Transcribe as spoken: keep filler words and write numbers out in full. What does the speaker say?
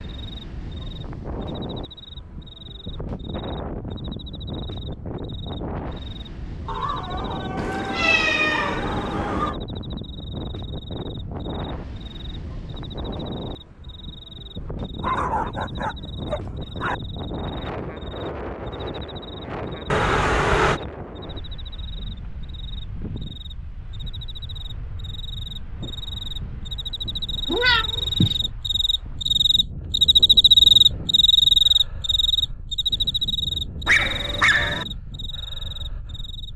(no speech)